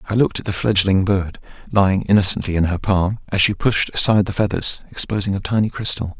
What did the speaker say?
I looked at the fledgling bird, lying innocently in her palm, as she pushed aside the feathers, exposing a tiny crystal.